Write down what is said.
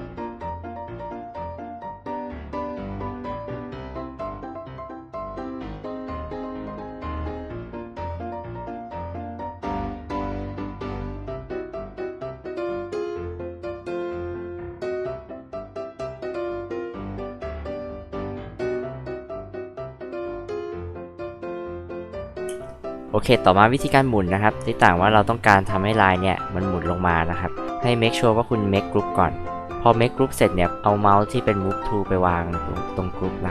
โอเคต่อมาวิธีการหมุนนะครับที่ต่างว่าเราต้องการทำให้ลายเนี่ยมันหมุนลงมานะครับให้ make sure ว่าคุณ make group ก่อนพอ make group เสร็จเนี่ยเอาเมาส์ที่เป็น move tool ไปวางตรง group นะ